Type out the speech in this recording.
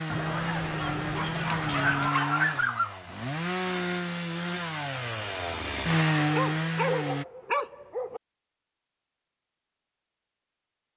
(no speech)